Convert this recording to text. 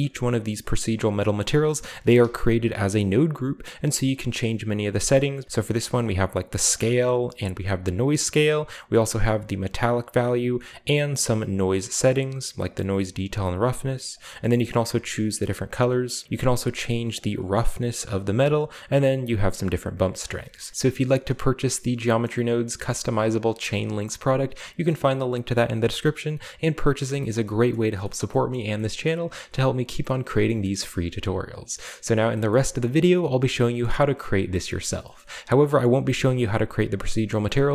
each one of these procedural metal materials, they are created as a node group, and so you can change many of the settings. So for this one, we have like the scale, and we have the noise scale. We also have the metallic value and some noise settings like the noise detail and roughness. And then you can also choose the different colors. You can also change the roughness of the metal, and then you have some different bump strengths. So if you'd like to purchase the Geometry Nodes customizable chain links product, you can find the link to that in the description, and purchasing is a great way to help support me and this channel to help me keep on creating these free tutorials. So now in the rest of the video, I'll be showing you how to create this yourself. However, I won't be showing you how to create the procedural material